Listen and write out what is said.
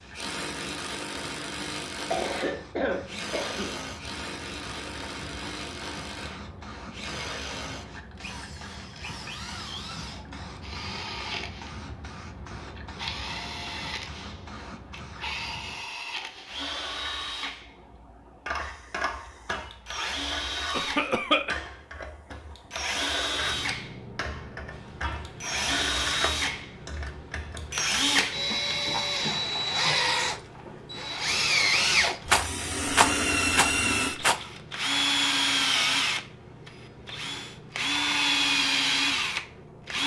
(no speech)